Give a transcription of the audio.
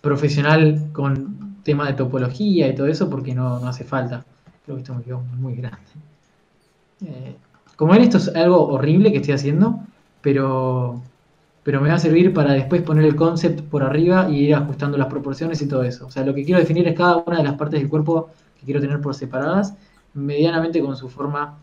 profesional con tema de topología y todo eso, porque no hace falta. Creo que esto me quedó muy grande. Como ven, esto es algo horrible que estoy haciendo, pero me va a servir para después poner el concept por arriba y ir ajustando las proporciones y todo eso. O sea, lo que quiero definir es cada una de las partes del cuerpo que quiero tener por separadas, medianamente con su forma